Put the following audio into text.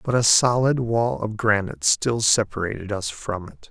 but a solid wall of granite still separated us from it.